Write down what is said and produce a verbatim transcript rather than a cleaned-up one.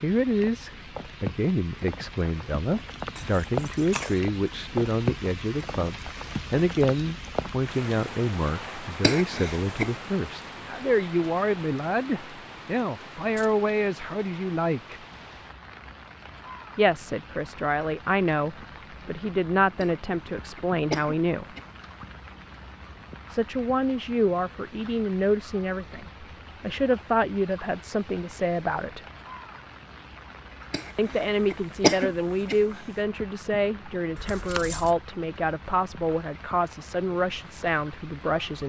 "Here it is!" again exclaimed Ella, darting to a tree which stood on the edge of the clump, and again pointing out a mark very similar to the first. "There you are, my lad. Now fire away as hard as you like." "Yes," said Chris dryly, "I know." But he did not then attempt to explain how he knew. "Such a one as you are for eating and noticing everything, I should have thought you'd have had something to say about it." "Think the enemy can see better than we do?" he ventured to say, during a temporary halt to make out if possible what had caused the sudden rush of sound through the bushes